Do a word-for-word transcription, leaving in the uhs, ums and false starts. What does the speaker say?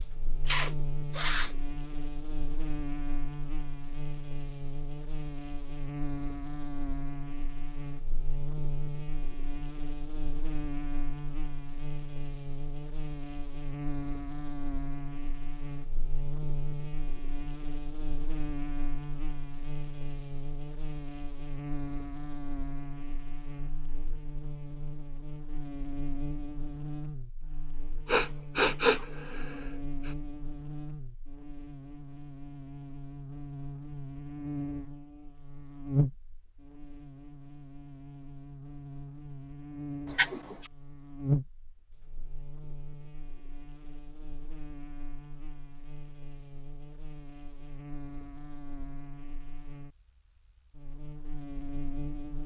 (no speech)